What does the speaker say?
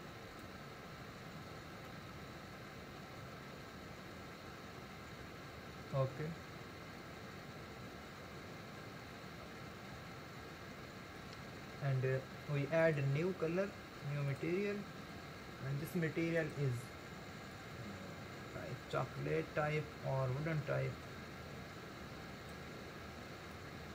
Okay. And we add new color, new material, and this material is chocolate type or wooden type.